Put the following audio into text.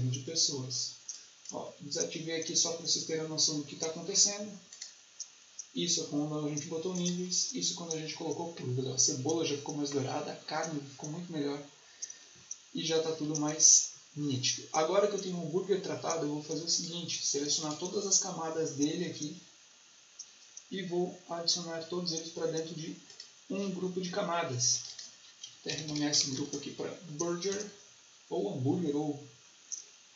de pessoas. Ó, desativei aqui só para vocês terem a noção do que está acontecendo. Isso é quando a gente botou níveis, isso é quando a gente colocou tudo. A cebola já ficou mais dourada, a carne ficou muito melhor e já está tudo mais nítido. Agora que eu tenho o hambúrguer tratado, eu vou fazer o seguinte, selecionar todas as camadas dele aqui e vou adicionar todos eles para dentro de um grupo de camadas. Vou renomear esse grupo aqui para burger, ou hambúrguer, ou